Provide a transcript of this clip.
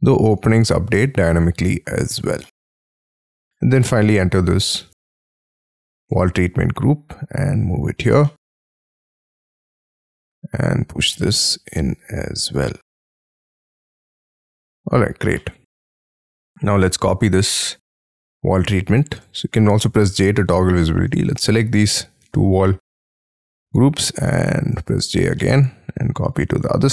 the openings update dynamically as well. And then finally enter this wall treatment group and move it here and push this in as well. Alright, great. Now let's copy this wall treatment. So you can also press J to toggle visibility. Let's select these two wall groups and press J again and copy to the other